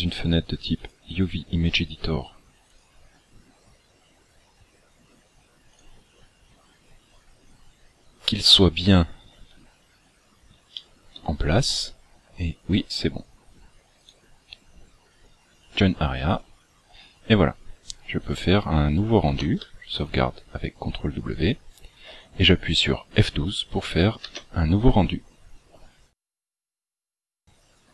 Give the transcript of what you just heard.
une fenêtre de type UV Image Editor. Qu'il soit bien en place, et oui, c'est bon. Join Area, et voilà. Je peux faire un nouveau rendu, je sauvegarde avec CTRL W, et j'appuie sur F12 pour faire un nouveau rendu.